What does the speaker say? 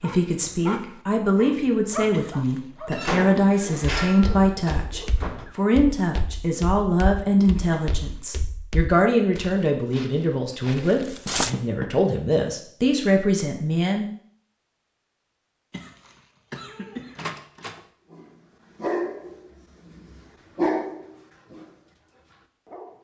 If he could speak, I believe he would say with me that Paradise is attained by touch, for in touch is all love and intelligence. Your guardian returned, I believe, at intervals to England? I have never told him this. These represent men.